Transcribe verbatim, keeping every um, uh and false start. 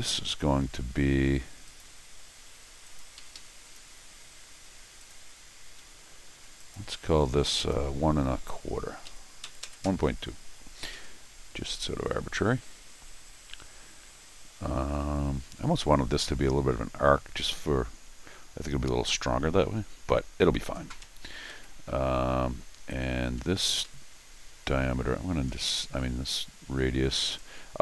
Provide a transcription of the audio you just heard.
This is going to be let's call this uh, one and a quarter, one point two, just sort of arbitrary. Um, I almost wanted this to be a little bit of an arc, just for, I think it'll be a little stronger that way, but it'll be fine. Um, and this diameter, I'm going to just, I mean this radius,